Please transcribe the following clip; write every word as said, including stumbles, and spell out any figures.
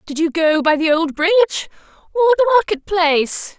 Did you go by the old bridge or the marketplace?